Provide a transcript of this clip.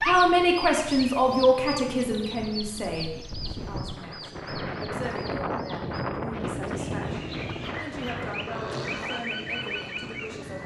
How many questions of your catechism can you say? She asked next, observing her with satisfaction. And you have done well to confirm everything to the wishes of